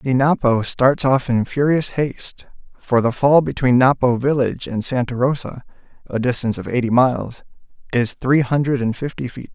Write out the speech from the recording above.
The Napo starts off in furious haste, for the fall between Napo village and Santa Rosa, a distance of 80 miles, is 350 feet.